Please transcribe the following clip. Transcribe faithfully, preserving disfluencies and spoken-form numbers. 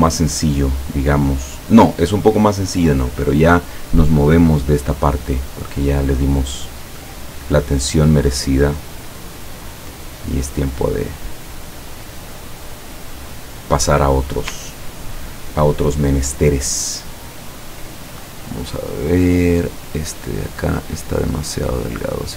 más sencillo, digamos. No, es un poco más sencillo, no, pero ya nos movemos de esta parte porque ya le dimos la atención merecida y es tiempo de pasar a otros a otros menesteres. Vamos a ver, este de acá está demasiado delgado, así